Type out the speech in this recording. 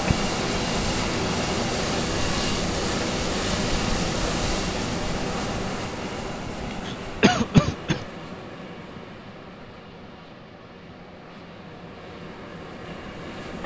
(no speech)